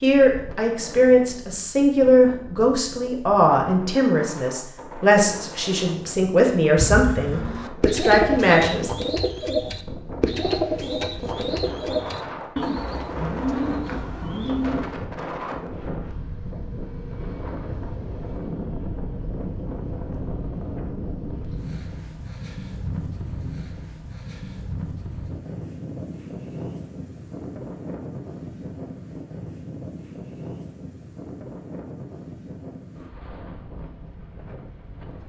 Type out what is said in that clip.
Here I experienced a singular ghostly awe and timorousness, lest she should sink with me or something, but striking matches.